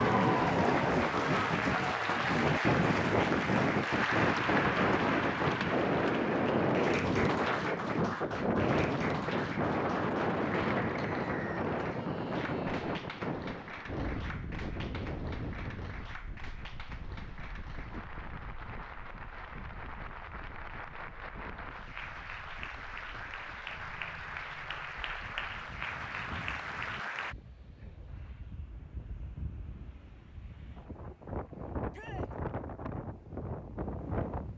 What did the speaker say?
Good.